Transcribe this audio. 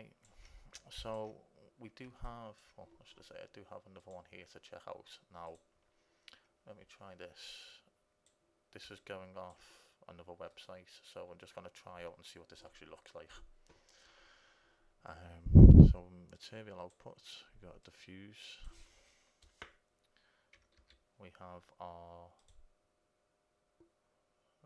So we do have, well, I should say I do have another one here to check out. Now let me try this. This is going off another website, so I'm just going to try out and see what this actually looks like. So material output, we got a diffuse, we have our